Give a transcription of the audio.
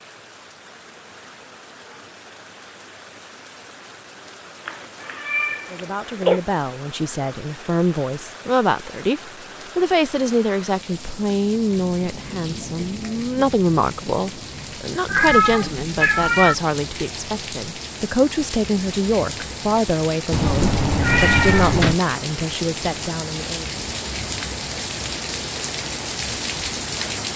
I was about to ring the bell when she said in a firm voice, "About 30, with a face that is neither exactly plain nor yet handsome, nothing remarkable, not quite a gentleman, but that was hardly to be expected." The coach was taking her to York, farther away from home, but she did not learn that until she was set down in the inn.